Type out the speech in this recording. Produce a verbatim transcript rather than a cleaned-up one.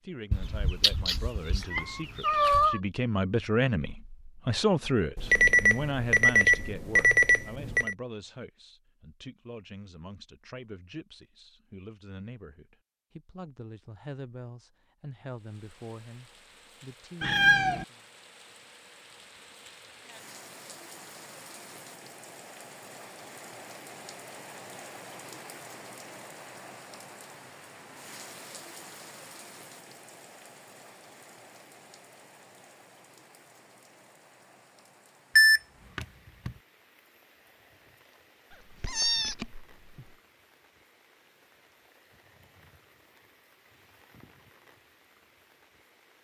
Fearing that I would let my brother into the secret, she became my bitter enemy. I saw through it, and when I had managed to get work, I left my brother's house and took lodgings amongst a tribe of gypsies who lived in the neighborhood. He plucked the little heather bells and held them before him. The tea...